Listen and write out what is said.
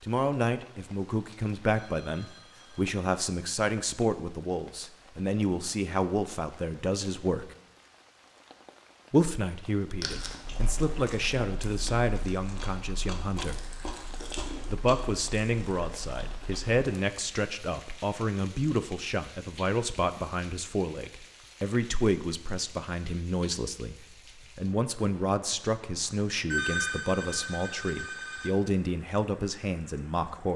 Tomorrow night, if Mokuki comes back by then, we shall have some exciting sport with the wolves, and then you will see how Wolf out there does his work. Wolf Night, he repeated, and slipped like a shadow to the side of the unconscious young hunter. The buck was standing broadside, his head and neck stretched up, offering a beautiful shot at the vital spot behind his foreleg. Every twig was pressed behind him noiselessly, and once when Rod struck his snowshoe against the butt of a small tree, the old Indian held up his hands in mock horror.